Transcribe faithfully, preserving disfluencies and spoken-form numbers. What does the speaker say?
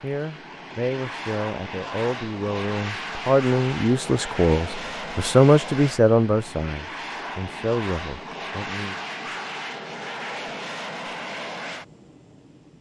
Here, they were still at their old bewildering, hardening, useless quarrels, with so much to be said on both sides, and so little that need.